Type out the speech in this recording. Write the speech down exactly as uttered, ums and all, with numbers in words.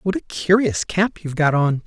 What a curious cap you've got on.